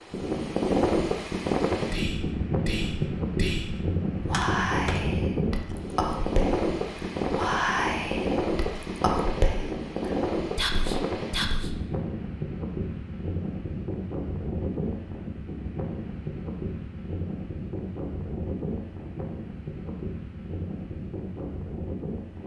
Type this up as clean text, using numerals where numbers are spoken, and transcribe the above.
(no speech)